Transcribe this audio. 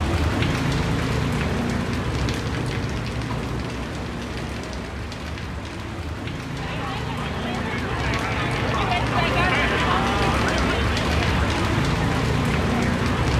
(no speech)